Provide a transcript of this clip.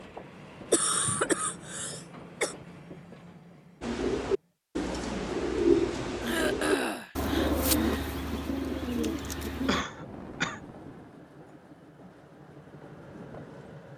(no speech)